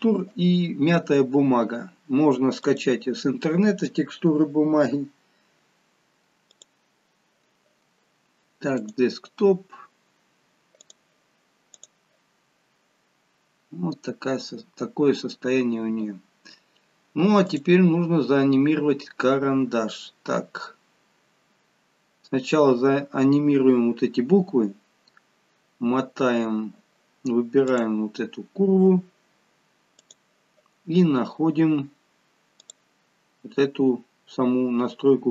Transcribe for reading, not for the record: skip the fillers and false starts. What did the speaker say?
текстур и мятая бумага. Можно скачать с интернета текстуры бумаги. Так, десктоп. Вот такое состояние у нее. Ну а теперь нужно заанимировать карандаш. Так. Сначала заанимируем вот эти буквы. Мотаем, выбираем вот эту курву. И находим вот эту саму настройку